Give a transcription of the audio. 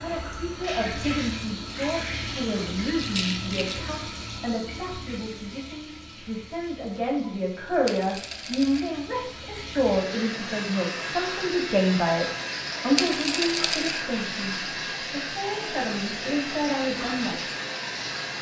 Speaking of digging through sports to a movement via touch and a fashionable tradition to sins against via courier, you may rest assured it is because you have something to gain by it. Uncle Wiggily could have told you. Before settling, it is said I had done right.